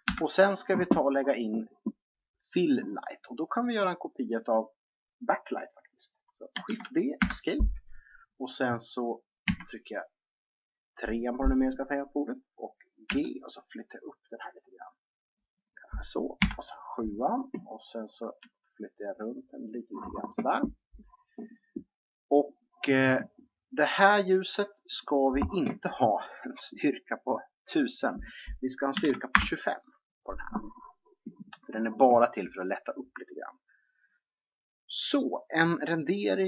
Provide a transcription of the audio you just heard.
Och sen ska vi ta och lägga in fill light. Och då kan vi göra en kopia av backlight faktiskt. Så Shift D, escape. Och sen så trycker jag 3 på det numeriska tangentbordet. Och G. Och så flyttar jag upp den här lite grann. Kanske så. Och sen 7. Och sen så flyttar jag runt den lite grann sådär. Och det här ljuset ska vi inte ha en styrka på 1000. Vi ska ha en styrka på 25 på den här. För den är bara till för att lätta upp lite grann. Så, en rendering